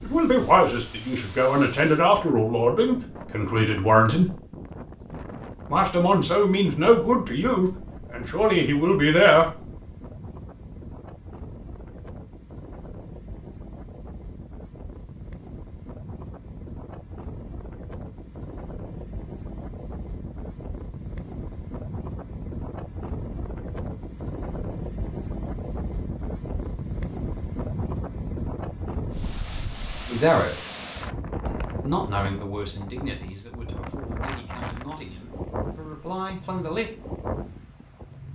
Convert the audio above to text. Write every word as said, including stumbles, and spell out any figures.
It will be wisest that you should go unattended after all, Lord Booth, concluded Warrington. Master Monceux means no good to you, and surely he will be there. Zareth, not knowing the worse indignities that were to befall Lady Count of Nottingham, for reply flung the lip.